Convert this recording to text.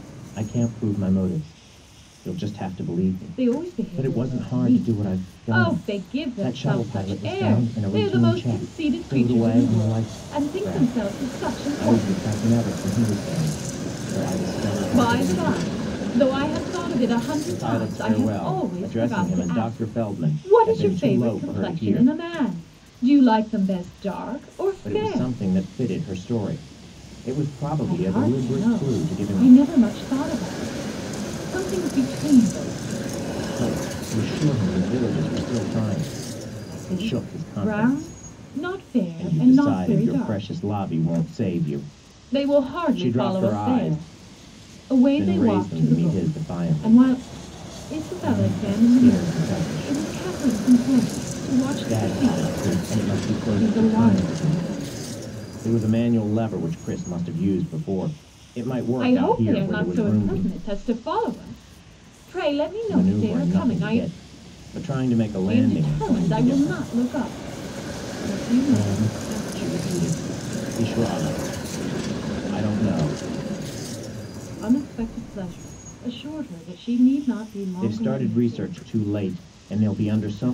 I can't prove my motive. You'll just have to believe me. They always behave. But it wasn't hard to do what I've done. Oh, they give themselves such air. They're the most conceited creatures in the world, and think themselves with such importance. I was with Captain Everett when he was there. By the by, though I have thought of it 100 times, I have always forgotten him as Dr. Feldman. What is your favorite complexion in a man? Do you like them best dark or fair? But it was something that fitted her story. It was probably a deliberate clue to give him... I never much thought about it. Something between those two. So, you assured him the villagers were still trying. It shook his confidence. Brown, not fair, and not very dark. Your precious lobby won't save you. They will hardly follow us there. Away they walked to the road. And while Isabella examined the mirror, it was Catherine's complaint to watch the There was a manual lever which Chris must have used before. It might work out here where there was room. I hope they are not so impertinent as to follow us. Pray let me know if they are coming. But trying to make a landing. I am determined I will not look up. She repeated. He shrugged. I don't know. Unexpected pleasure assured her that she need not be long. They've started research too late, and they'll be under so